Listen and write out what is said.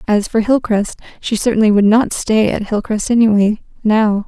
As for Hillcrest, she certainly would not stay at Hillcrest anyway, now.